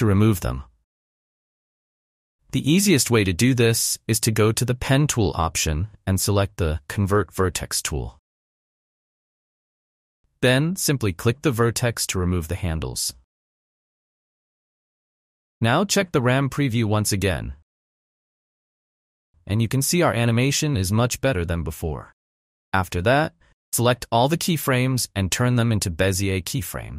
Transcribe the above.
to remove them. The easiest way to do this is to go to the Pen tool option and select the Convert Vertex tool. Then simply click the vertex to remove the handles. Now check the RAM preview once again, and you can see our animation is much better than before. After that, select all the keyframes and turn them into Bezier keyframes.